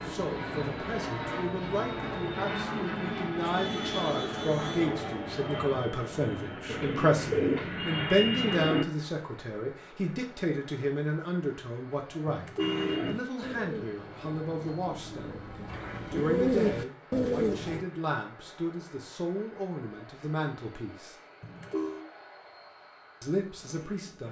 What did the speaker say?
So, for the present, we would like you to absolutely deny the charge brought against you, said Nikolay Parfenovitch impressively, and bending down to the secretary, he dictated to him in an undertone what to write. A little handwheel hung above the washstand. During the day, a white-shaded lamp stood as the sole ornament of the mantelpiece. His lips, as a priest does,